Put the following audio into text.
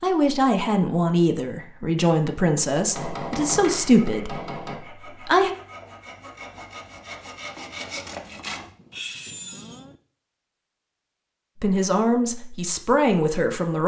"I wish I hadn't one either," rejoined the princess. "It is so stupid. In his arms, he sprang with her from the